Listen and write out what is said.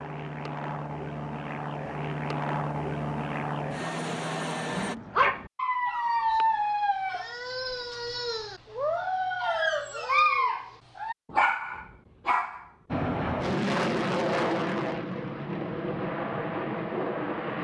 (no speech)